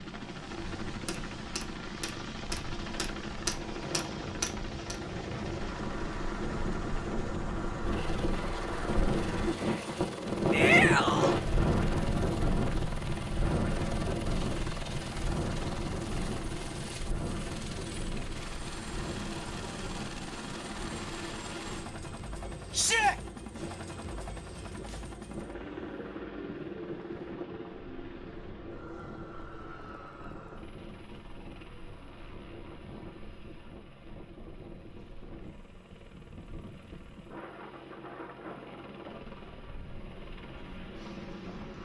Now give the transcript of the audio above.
(no speech)